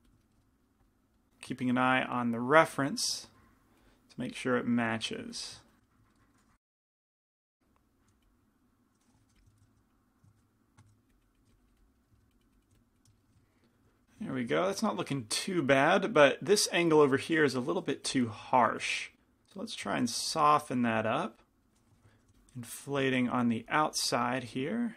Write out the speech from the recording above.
Keeping an eye on the reference to make sure it matches. There we go. That's not looking too bad, but this angle over here is a little bit too harsh. So let's try and soften that up. Inflating on the outside here.